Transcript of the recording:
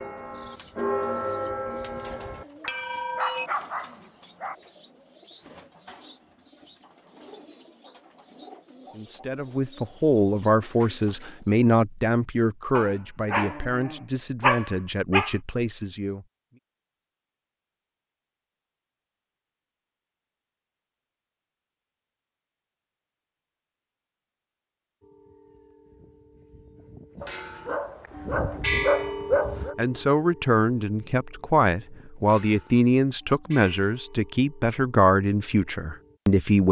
Instead of with the whole of our forces, may not damp your courage by the apparent disadvantage at which it places you. And so returned and kept quiet, while the Athenians took measures to keep better guard in future. And if he